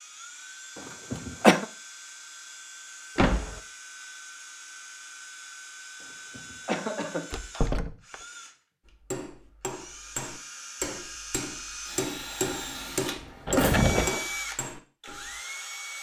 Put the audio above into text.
(no speech)